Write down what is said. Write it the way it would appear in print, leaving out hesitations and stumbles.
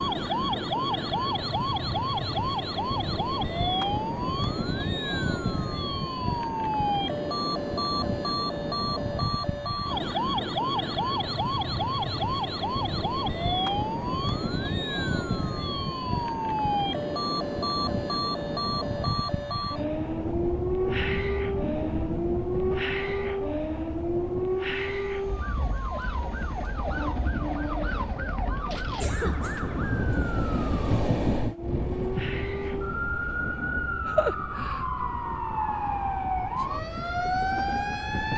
(no speech)